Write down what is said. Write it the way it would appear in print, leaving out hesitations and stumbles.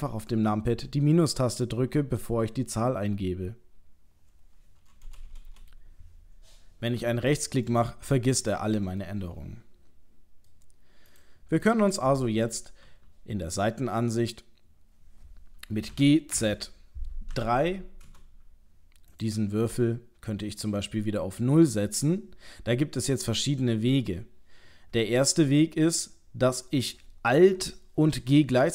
auf dem Numpad die Minustaste drücke, bevor ich die Zahl eingebe. Wenn ich einen Rechtsklick mache, vergisst er alle meine Änderungen. Wir können uns also jetzt in der Seitenansicht mit GZ3 diesen Würfel könnte ich zum Beispiel wieder auf 0 setzen. Da gibt es jetzt verschiedene Wege. Der erste Weg ist, dass ich Alt und G gleichzeitig